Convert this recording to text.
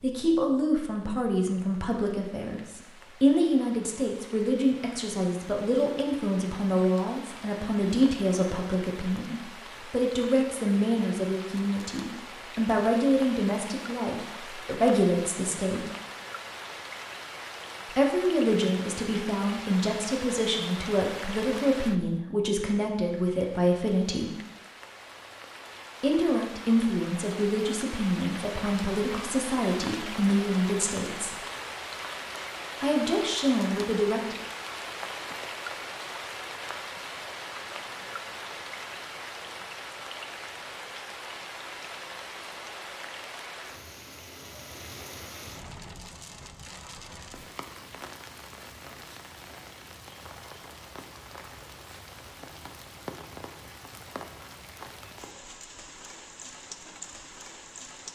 They keep aloof from parties and from public affairs. In the United States, religion exercises but little influence upon the laws and upon the details of public opinion, but it directs the manners of the community, and by regulating domestic life, it regulates the state. Every religion is to be found in juxtaposition to a political opinion which is connected with it by affinity. Indirect influence of religious opinions upon political society in the United States. I have just shown with the direct